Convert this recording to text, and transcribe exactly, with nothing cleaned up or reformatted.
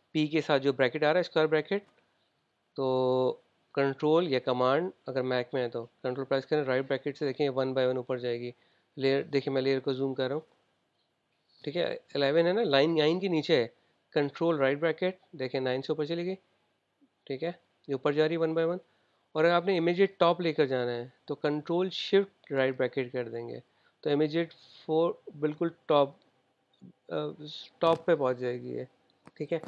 P के साथ जो ब्रैकेट आ रहा है स्क्वायर ब्रैकेट, तो कंट्रोल या कमांड अगर मैक में है तो कंट्रोल प्रेस करें, राइट ब्रैकेट से देखें वन बाय वन ऊपर जाएगी लेयर। देखिए मैं लेयर को जूम कर रहा हूँ, ठीक है इलेवन है ना, लाइन नाइन के नीचे है, कंट्रोल राइट ब्रैकेट देखें नाइन से ऊपर चली गई, ठीक है ये ऊपर जा रही है वन बाय वन। और अगर आपने इमीडिएट टॉप लेकर जाना है तो कंट्रोल शिफ्ट राइट ब्रैकेट कर देंगे तो इमीडिएट फोर बिल्कुल टॉप टॉप पे पहुंच जाएगी ये, ठीक है।